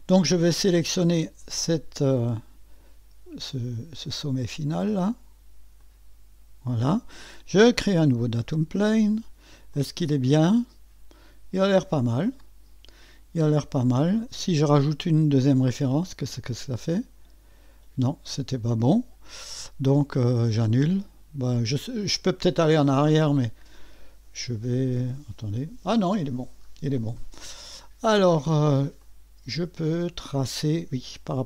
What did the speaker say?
Donc je vais sélectionner ce sommet final là. Voilà. Je crée un nouveau datum plane. Est-ce qu'il est bien? Il a l'air pas mal. Il a l'air pas mal. Si je rajoute une deuxième référence, qu'est-ce que ça fait? Non, c'était pas bon. Donc j'annule. Ben, je peux peut-être aller en arrière, mais je vais... Attendez. Ah non, il est bon. Il est bon. Alors, je peux tracer... Oui, par